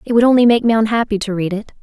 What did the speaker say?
It would only make me unhappy to read it.